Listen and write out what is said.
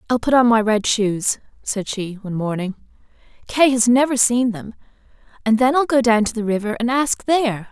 "I'll put on my red shoes," said she one morning. "Kay has never seen them. And then I'll go down to the river and ask there.